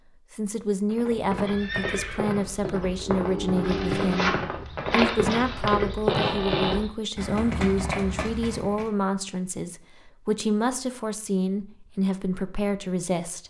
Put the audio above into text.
since it was nearly evident that this plan of separation originated with him, and it was not probable that he would relinquish his own views to entreaties or remonstrances which he must have foreseen and have been prepared to resist.